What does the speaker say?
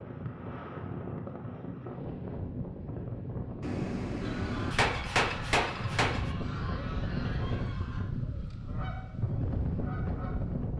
(no speech)